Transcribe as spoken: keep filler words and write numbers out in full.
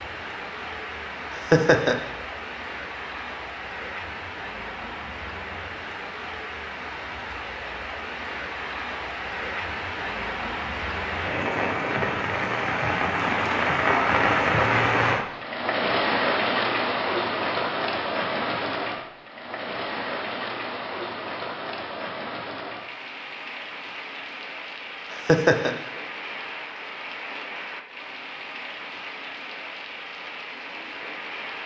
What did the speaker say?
(no speech)